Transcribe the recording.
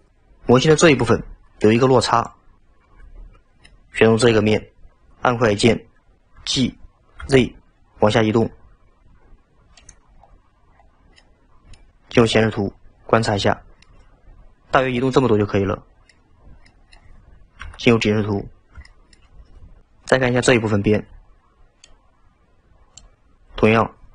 模型的这一部分有一个落差，选中这个面，按快键 G、Z 往下移动，进入显示图观察一下，大约移动这么多就可以了。进入警示图，再看一下这一部分边，同样